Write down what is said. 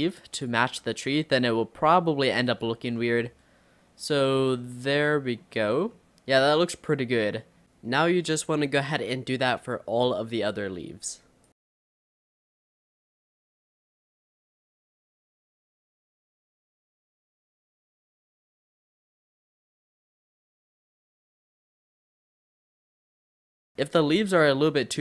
to match the tree, then it will probably end up looking weird. So there we go. Yeah, that looks pretty good. Now you just want to go ahead and do that for all of the other leaves. If the leaves are a little bit too